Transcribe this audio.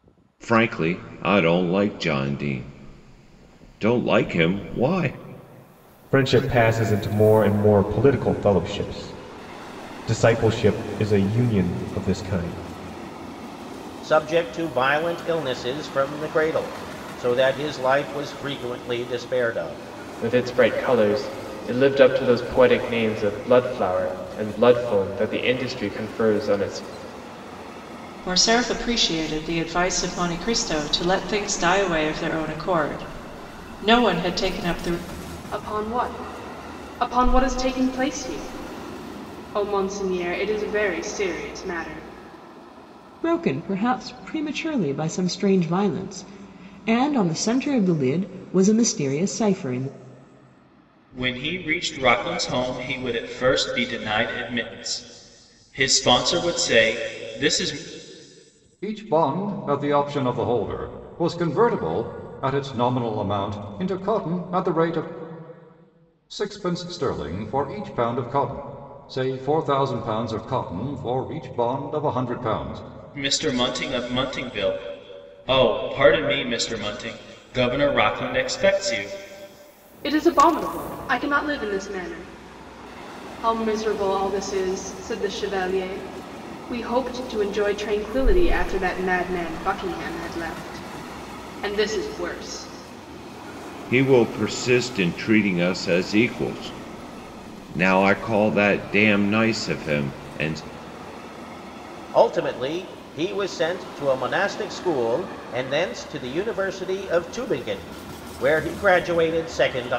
Frankly, I don't like John Dean. Don't like him? Why? Friendship passes into more and more political fellowships. Discipleship is a union of this kind. Subject to violent illnesses from the cradle, so that his life was frequently despaired of. With its bright colors, it lived up to those poetic names of Bloodflower and Bloodfoam that the industry confers on its. Morcerf appreciated the advice of Monte Cristo to let things die away of their own accord. No one had taken up the... Upon what? Upon what has taken place here? Oh, Monseigneur, it is a very serious matter. Broken, perhaps prematurely, by some strange violence, and on the center of the lid was a mysterious cipher in. When he reached Rockland's home, he would at first be denied admittance. His sponsor would say, "This is..." Each bond, at the option of the holder, was convertible at its nominal amount into cotton at the rate of 6 sterling for each pound of cotton. Say 4,000 pounds of cotton for each bond of 100 pounds. Mr. Munting of Muntingville. Oh, pardon me, Mr. Munting. Governor Rockland expects you. It is abominable. I cannot live in this manner. How miserable all this is, said the Chevalier. We hoped to enjoy tranquility after that madman Buckingham had left. And this is worse. He will persist in treating us as equals. Now I call that damn nice of him, and... Ultimately, he was sent to a monastic school and thence to the University of Tübingen, where he graduated second